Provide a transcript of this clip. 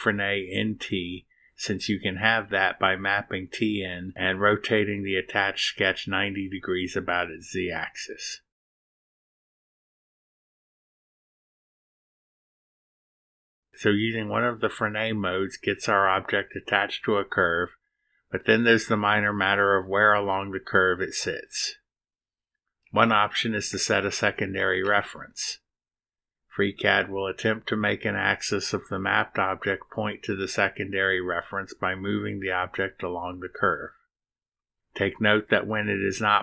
Frenet in T, since you can have that by mapping T in and rotating the attached sketch 90 degrees about its z-axis. So using one of the Frenet modes gets our object attached to a curve, but then there's the minor matter of where along the curve it sits. One option is to set a secondary reference. FreeCAD will attempt to make an axis of the mapped object point to the secondary reference by moving the object along the curve. Take note that when it is not